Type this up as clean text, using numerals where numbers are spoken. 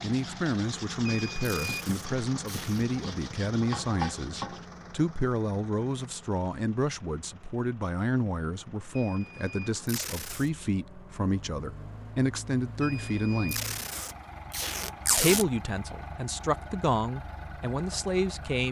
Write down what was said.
In the experiments which were made at Paris in the presence of the Committee of the Academy of Sciences, 2 parallel rows of straw and brushwood supported by iron wires were formed at the distance of 3 feet from each other and extended 30 feet in length. Table utensil, and struck the gong, and when the slaves came,